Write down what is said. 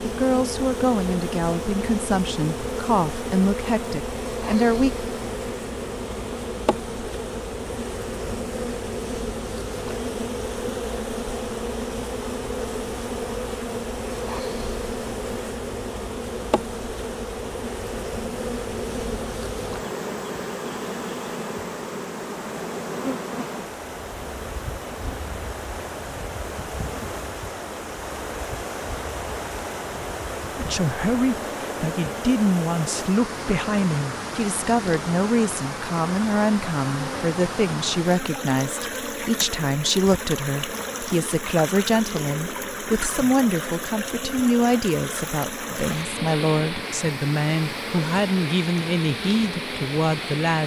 The girls who are going into galloping consumption cough and look hectic, and are weak. So hurry that he didn't once look behind him. He discovered no reason, common or uncommon, for the things she recognized. Each time she looked at her, he is a clever gentleman with some wonderful, comforting new ideas about things, my lord, said the man, who hadn't given any heed to what the lad